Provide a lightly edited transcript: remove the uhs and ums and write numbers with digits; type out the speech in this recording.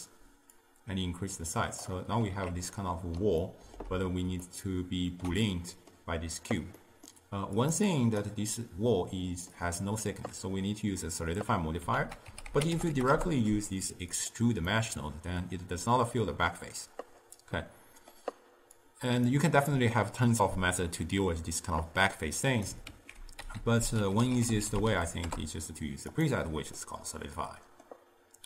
and increase the size. So now we have this kind of wall, but we need to be booleaned by this cube. One thing that this wall has no second, so we need to use a solidify modifier. But if we directly use this extrude mesh node, then it does not fill the backface. Okay. And you can definitely have tons of methods to deal with this kind of backface things. But one easiest way, I think, is just to use the preset, which is called solidify.